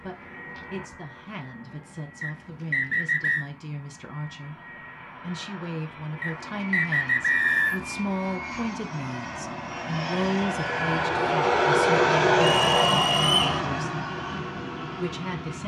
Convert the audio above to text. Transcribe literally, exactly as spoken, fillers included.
But it's the hand that sets off the ring, isn't it, my dear Mister Archer? And she waved one of her tiny hands with small, pointed nails and rows of aged feet encircling the person, which had the